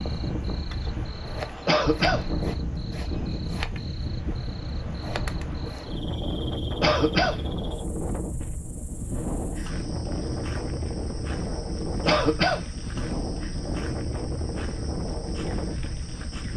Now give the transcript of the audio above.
(no speech)